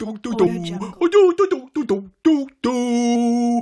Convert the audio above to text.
(no speech)